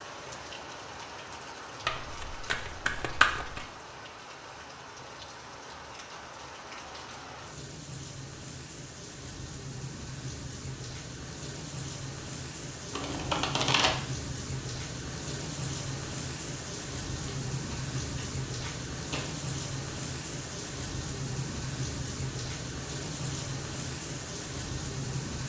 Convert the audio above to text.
(no speech)